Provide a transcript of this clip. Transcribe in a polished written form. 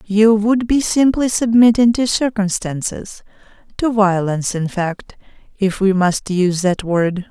You would be simply submitting to circumstances, to violence, in fact, if we must use that word.